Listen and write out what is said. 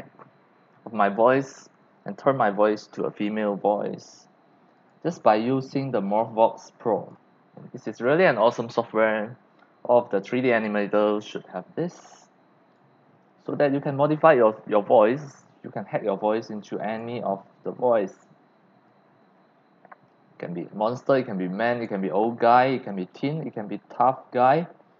my voice and turn my voice to a female voice just by using the Morphvox Pro. This is really an awesome software. All of the 3D animators should have this, so that you can modify your voice. You can hack your voice into any of the voice. It can be monster, it can be man, it can be old guy, it can be teen, it can be tough guy,